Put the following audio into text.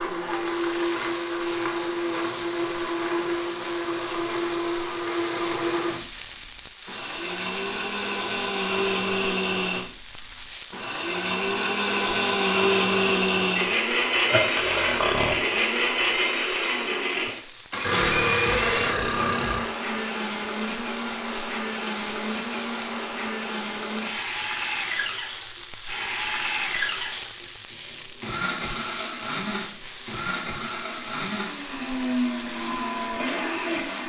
(no speech)